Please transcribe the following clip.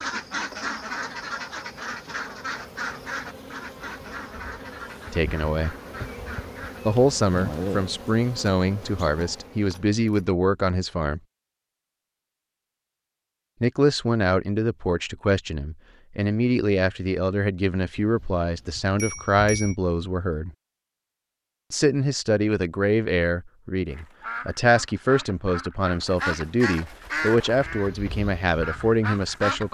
taken away. The whole summer, from spring sowing to harvest, he was busy with the work on his farm. Nicholas went out into the porch to question him, and immediately after the elder had given a few replies, the sound of cries and blows were heard. Sit in his study with a grave air, reading, a task he first imposed upon himself as a duty, but which afterwards became a habit, affording him a special